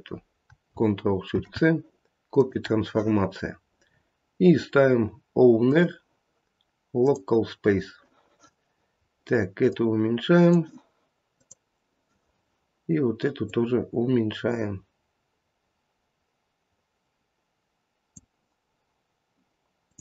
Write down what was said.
Ctrl-Shift-C, копи-трансформация. И ставим Owner Local Space. Так, это уменьшаем. И вот эту тоже уменьшаем.